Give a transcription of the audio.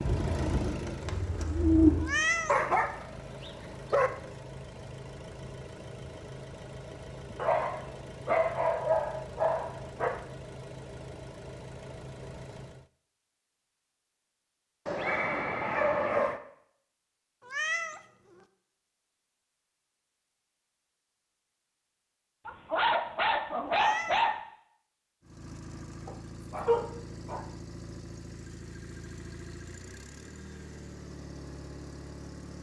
(no speech)